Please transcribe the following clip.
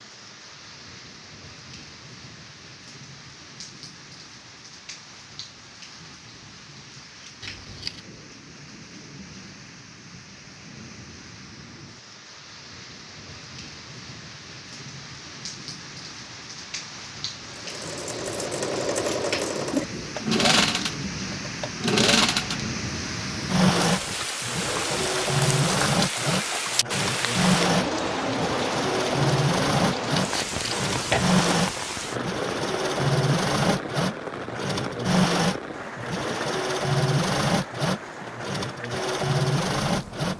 (no speech)